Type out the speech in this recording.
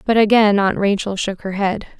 But again, Aunt Rachel shook her head.